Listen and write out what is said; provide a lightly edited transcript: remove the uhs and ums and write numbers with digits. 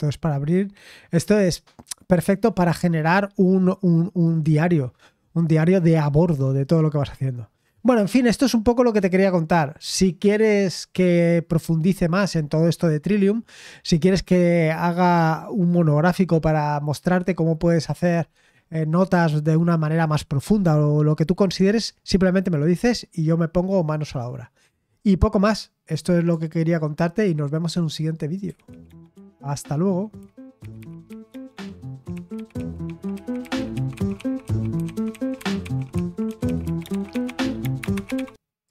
Entonces, para abrir, esto es perfecto para generar un diario de a bordo de todo lo que vas haciendo. Bueno, en fin, esto es un poco lo que te quería contar. Si quieres que profundice más en todo esto de Trillium, si quieres que haga un monográfico para mostrarte cómo puedes hacer notas de una manera más profunda o lo que tú consideres, simplemente me lo dices y yo me pongo manos a la obra. Y poco más, esto es lo que quería contarte y nos vemos en un siguiente vídeo. Hasta luego.